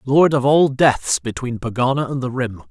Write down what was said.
lord of all deaths between Pegana and the Rim.